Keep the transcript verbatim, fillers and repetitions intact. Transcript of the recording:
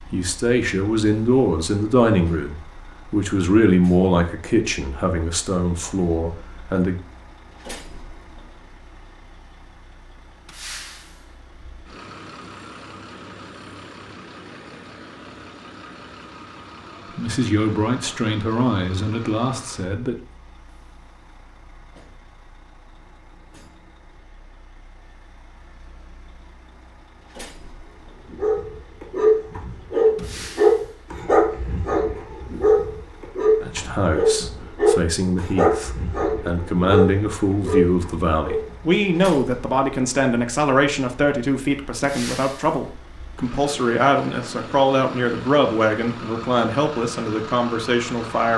Eustacia was indoors in the dining room, which was really more like a kitchen, having a stone floor and a Missus Yeobright strained her eyes and at last said that house facing the heath and commanding a full view of the valley. We know that the body can stand an acceleration of thirty-two feet per second without trouble. Compulsory idleness, I crawled out near the grub wagon and reclined helpless under the conversational fire